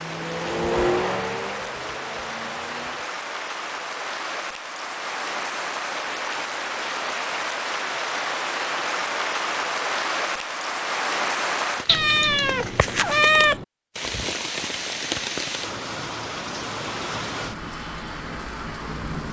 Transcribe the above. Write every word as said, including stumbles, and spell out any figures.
(no speech)